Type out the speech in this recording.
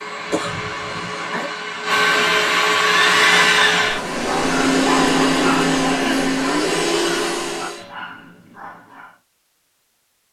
(no speech)